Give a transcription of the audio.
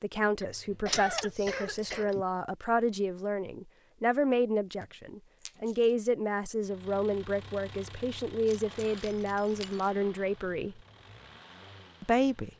The Countess, who professed to think her sister-in-law a prodigy of learning, never made an objection, and gazed at masses of Roman brickwork as patiently as if they had been mounds of modern drapery. Baby,